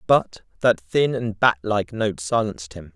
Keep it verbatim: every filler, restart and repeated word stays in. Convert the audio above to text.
but that thin and bat-like note silenced him.